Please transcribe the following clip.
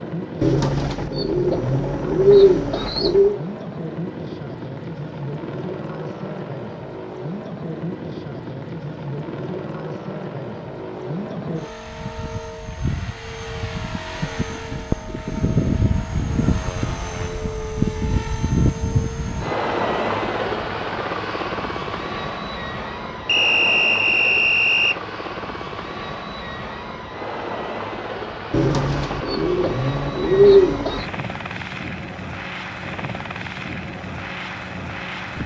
(no speech)